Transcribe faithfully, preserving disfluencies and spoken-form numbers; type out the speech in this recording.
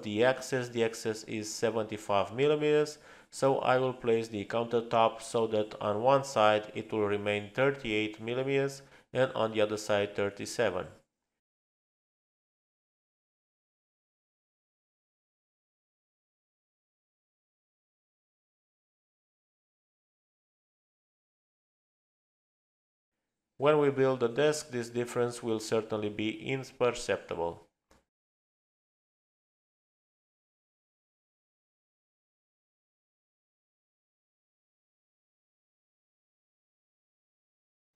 the axis. The axis is seventy-five millimeters, so I will place the countertop so that on one side it will remain thirty-eight millimeters and on the other side thirty-seven. When we build the desk, this difference will certainly be imperceptible.